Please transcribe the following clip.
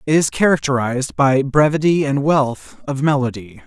is characterized by brevity and wealth of melody.